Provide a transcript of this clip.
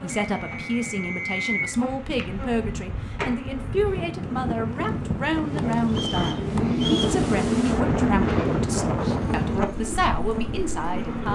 He set up a piercing imitation of a small pig in purgatory, and the infuriated mother rapped round and round the stile. Beats of breath, he would trample to sleep. The sow will be inside in